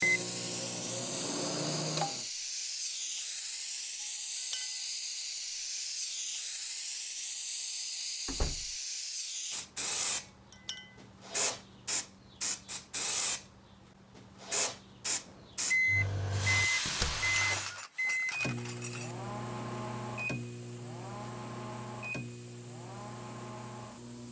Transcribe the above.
(no speech)